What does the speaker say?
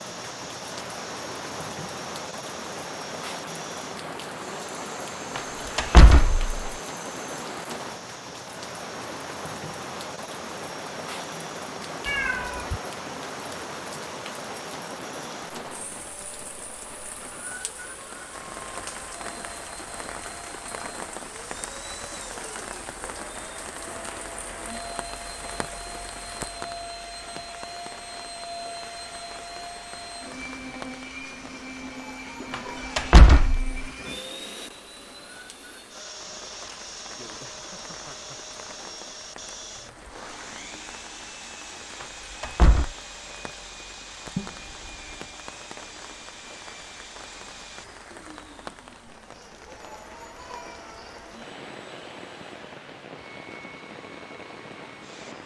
(no speech)